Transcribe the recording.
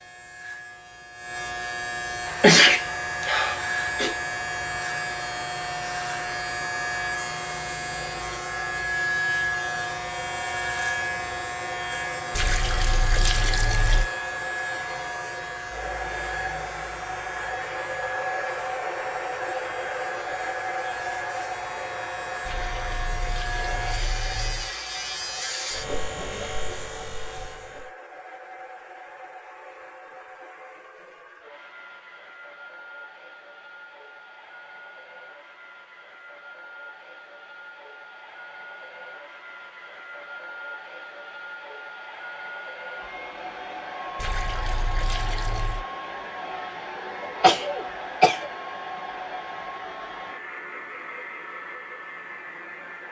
(no speech)